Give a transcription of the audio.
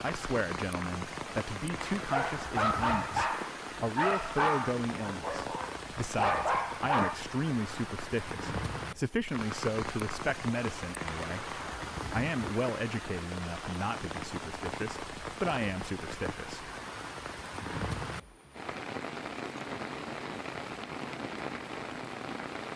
I swear, gentlemen, that to be too conscious is an illness, a real thoroughgoing illness. Besides, I am extremely superstitious, sufficiently so to respect medicine anyway. I am well educated enough not to be superstitious, but I am superstitious.